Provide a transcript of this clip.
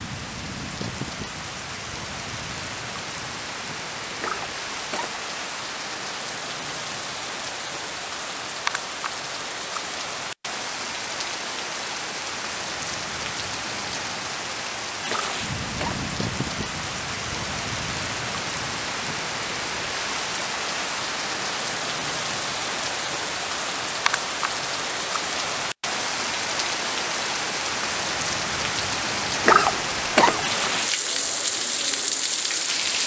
(no speech)